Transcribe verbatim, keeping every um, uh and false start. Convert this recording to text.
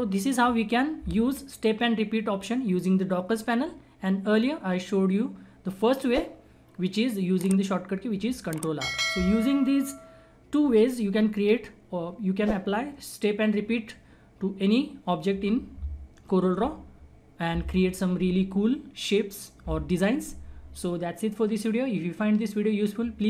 So this is how we can use step and repeat option using the Dockers panel. And earlier I showed you the first way, which is using the shortcut key, which is Control R. So using these two ways you can create or you can apply step and repeat to any object in CorelDRAW and create some really cool shapes or designs. So that's it for this video. If you find this video useful, please